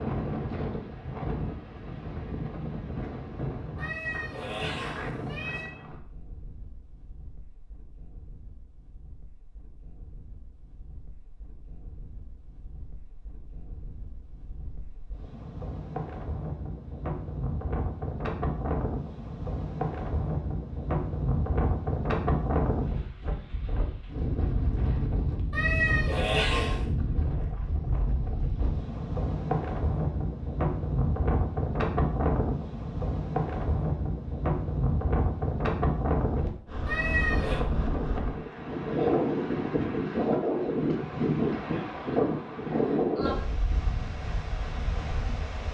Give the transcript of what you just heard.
(no speech)